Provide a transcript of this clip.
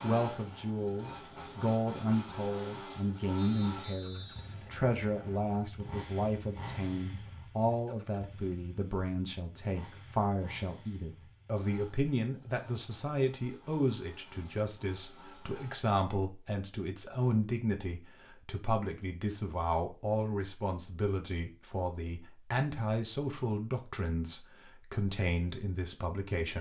Wealth of jewels, gold untold, and gained in terror, treasure at last with his life obtain. All of that booty the brand shall take, fire shall eat it. Of the opinion that the society owes it to justice, to example, and to its own dignity, to publicly disavow all responsibility for the anti-social doctrines contained in this publication.